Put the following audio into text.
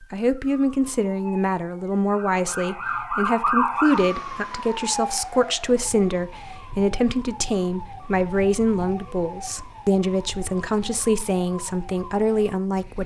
I hope you have been considering the matter a little more wisely, and have concluded not to get yourself scorched to a cinder in attempting to tame my brazen-lunged bulls. Androvich was unconsciously saying something utterly unlike what